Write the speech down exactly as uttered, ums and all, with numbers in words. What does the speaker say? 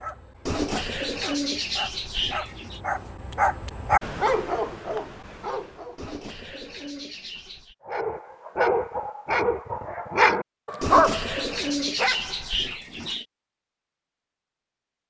(no speech)